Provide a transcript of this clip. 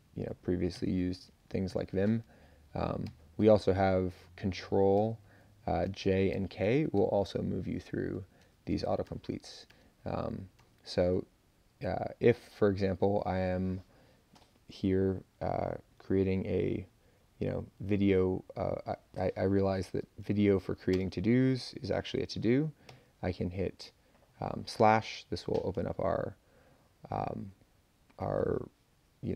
previously used things like Vim. We also have Control J and K will also move you through these autocompletes. If, for example, I am here creating a video, I realize that video for creating to-dos is actually a to-do. I can hit /. This will open up our